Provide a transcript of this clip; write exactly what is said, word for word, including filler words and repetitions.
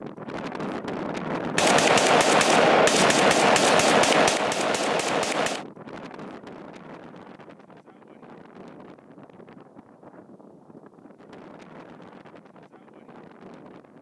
(no speech)